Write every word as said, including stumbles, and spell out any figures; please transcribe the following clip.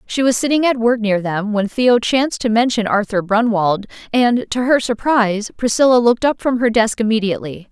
She was sitting at work near them when Theo chanced to mention Arthur Brunwald, and, to her surprise, Priscilla looked up from her desk immediately.